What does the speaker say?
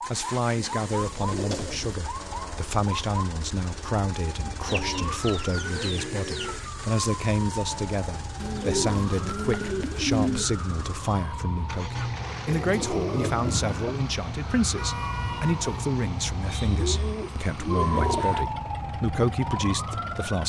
As flies gather upon a lump of sugar, the famished animals now crowded and crushed and fought over the deer's body, and as they came thus together, there sounded the quick, sharp signal to fire from Mukoki. In the great hall he found several enchanted princes, and he took the rings from their fingers, kept warm by his body. Mukoki produced the flask